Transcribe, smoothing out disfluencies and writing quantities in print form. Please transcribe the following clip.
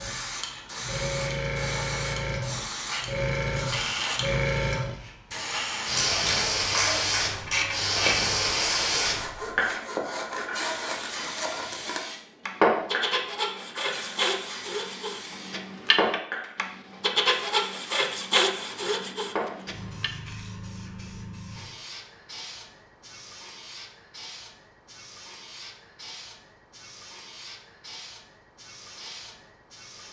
(no speech)